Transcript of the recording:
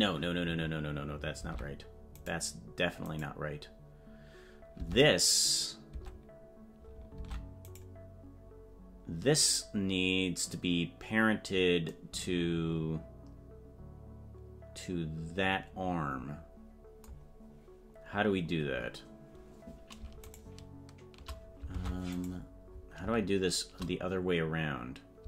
No, that's not right. That's definitely not right. This needs to be parented to that arm. How do we do that? How do I do this the other way around?